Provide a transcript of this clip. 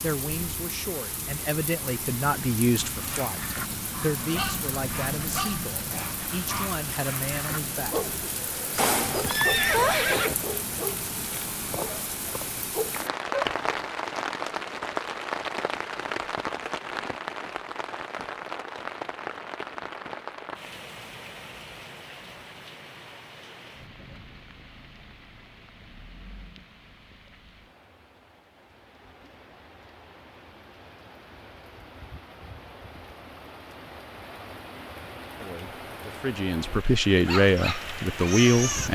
Their wings were short and evidently could not be used for flight. Their beaks were like that of a seagull. Each one had a man on his back. The Phrygians propitiate Rhea with the wheel